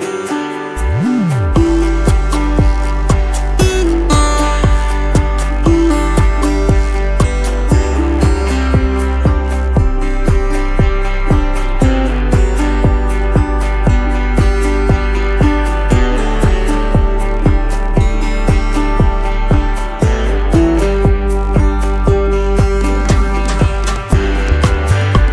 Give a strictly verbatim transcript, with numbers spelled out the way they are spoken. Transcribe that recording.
(no speech)